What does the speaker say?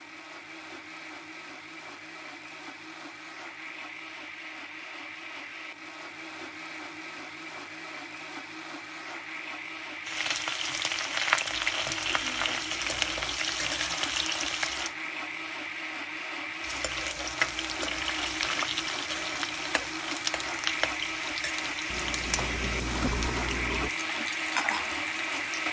(no speech)